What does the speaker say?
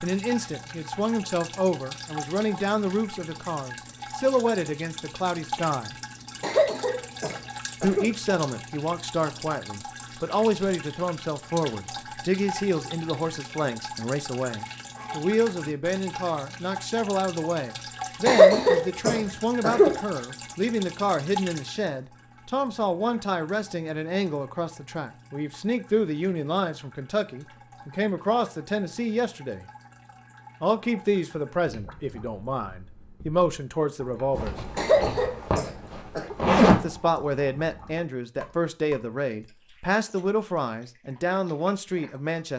In an instant he had swung himself over and was running down the roofs of the cars, silhouetted against the cloudy sky. Through each settlement he walked Star quietly, but always ready to throw himself forward, dig his heels into the horse's flanks, and race away. The wheels of the abandoned car knocked several out of the way. Then, as the train swung about the curve, leaving the car hidden in the shed, Tom saw one tie resting at an angle across the track. "We've sneaked through the Union lines from Kentucky and came across the Tennessee yesterday. I'll keep these for the present, if you don't mind." He motioned towards the revolvers. He left the spot where they had met Andrews that first day of the raid, past the Widow Fry's, and down the one street of Manchester